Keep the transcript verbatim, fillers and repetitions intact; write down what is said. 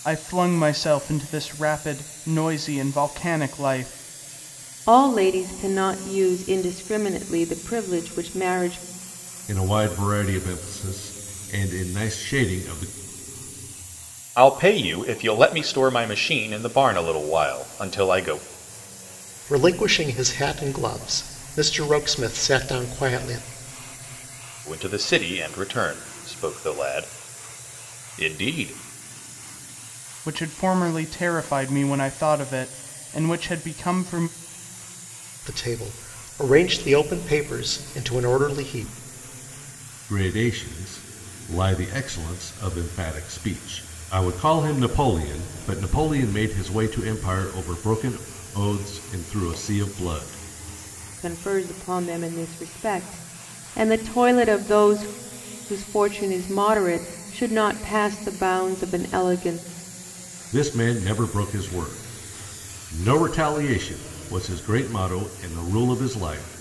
I flung myself into this rapid, noisy, and volcanic life. All ladies cannot use indiscriminately the privilege which marriage, in a wide variety of emphasis and in nice shading of the... I'll pay you if you'll let me store my machine in the barn a little while, until I go. Relinquishing his hat and gloves, Mister Rokesmith sat down quietly. Went to the city and returned, spoke the lad. Indeed. Which had formerly terrified me when I thought of it, and which had become for me... The table arranged the open papers into an orderly heap. Gradations lie the excellence of emphatic speech. I would call him Napoleon, but Napoleon made his way to empire over broken oaths and through a sea of blood. Confers upon them in this respect, and the toilet of those whose fortune is moderate should not pass the bounds of an elegant. This man never broke his word. No retaliation was his great motto and the rule of his life.